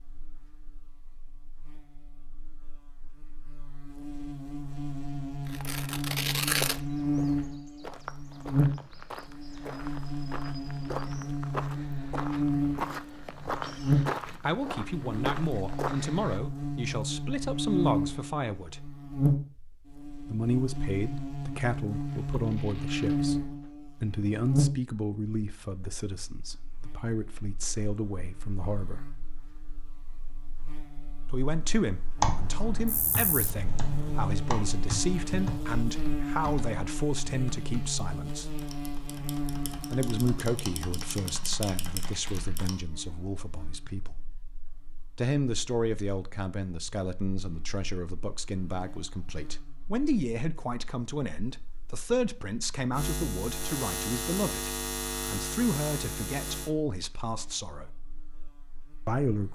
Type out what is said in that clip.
I will keep you one night more, and tomorrow you shall split up some logs for firewood. The money was paid, the cattle were put on board the ships, and to the unspeakable relief of the citizens, the pirate fleet sailed away from the harbour. So we went to him and told him everything, how his brothers had deceived him and how they had forced him to keep silent. And it was Mukoki who had first said that this was the vengeance of Wolf upon his people. To him, the story of the old cabin, the skeletons, and the treasure of the buckskin bag was complete. When the year had quite come to an end, the third prince came out of the wood to write to his beloved, and through her to forget all his past sorrow. Viola